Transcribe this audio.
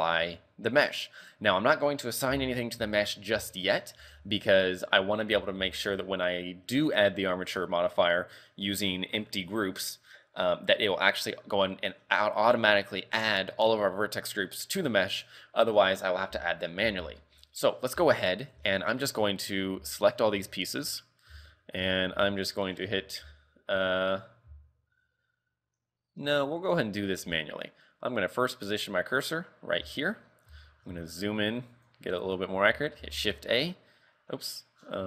by the mesh. Now I'm not going to assign anything to the mesh just yet because I want to be able to make sure that when I do add the armature modifier using empty groups, that it will actually go in and automatically add all of our vertex groups to the mesh. Otherwise, I will have to add them manually. So let's go ahead, and I'm just going to select all these pieces, and I'm just going to hit, no, we'll go ahead and do this manually. I'm going to first position my cursor right here. I'm going to zoom in, get it a little bit more accurate, hit Shift A. Oops.